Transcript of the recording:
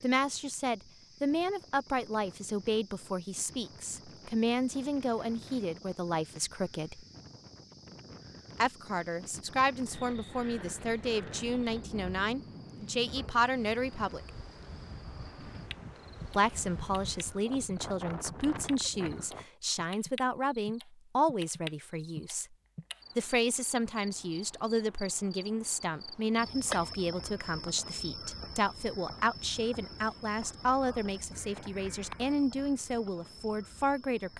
The master said, "The man of upright life is obeyed before he speaks. Commands even go unheeded where the life is crooked." F. Carter, subscribed and sworn before me this 3rd day of June, 1909. J.E. Potter, Notary Public. Blackston polishes ladies' and children's boots and shoes, shines without rubbing, always ready for use. The phrase is sometimes used, although the person giving the stump may not himself be able to accomplish the feat. Outfit will outshave and outlast all other makes of safety razors, and in doing so will afford far greater